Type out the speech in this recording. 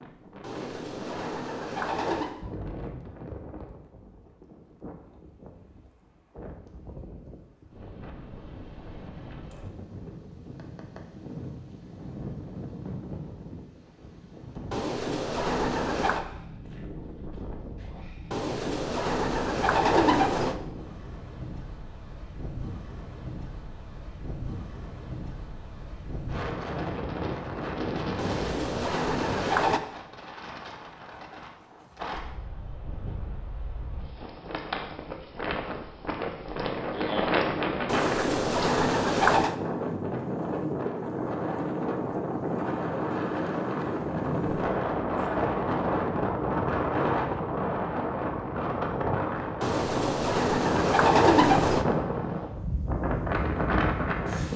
(no speech)